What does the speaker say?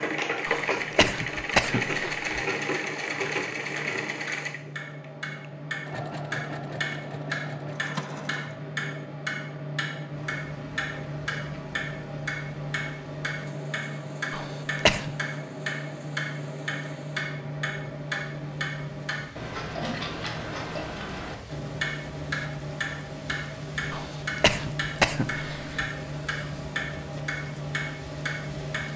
(no speech)